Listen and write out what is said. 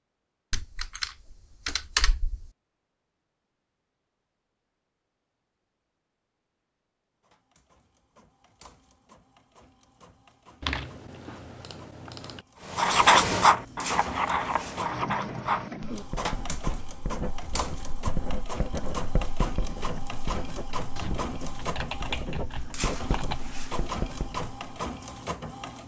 (no speech)